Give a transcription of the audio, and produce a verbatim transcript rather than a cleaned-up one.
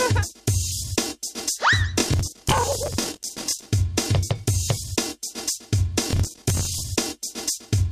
(no speech)